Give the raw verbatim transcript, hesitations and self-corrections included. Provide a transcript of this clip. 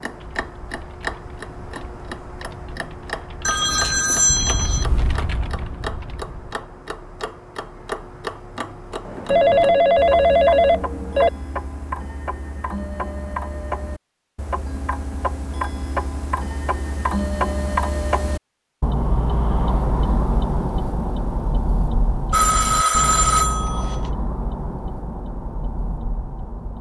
(no speech)